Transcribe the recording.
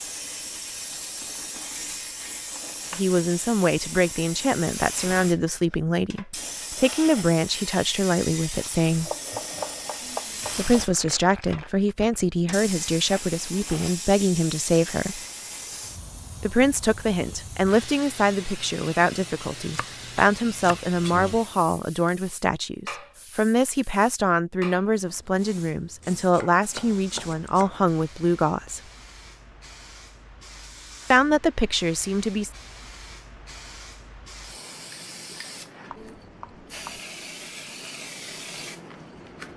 he was in some way to break the enchantment that surrounded the sleeping lady. Taking the branch, he touched her lightly with it, saying, The prince was distracted, for he fancied he heard his dear shepherdess weeping and begging him to save her. The prince took the hint, and lifting aside the picture without difficulty, found himself in a marble hall adorned with statues. From this he passed on through numbers of splendid rooms, until at last he reached one all hung with blue gauze. Found that the pictures seemed to be